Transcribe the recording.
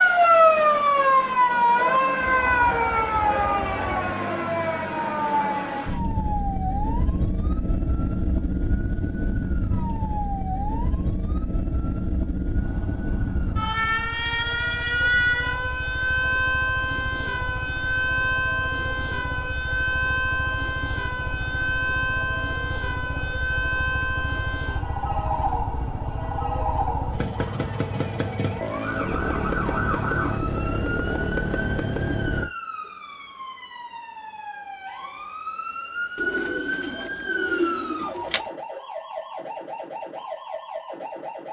(no speech)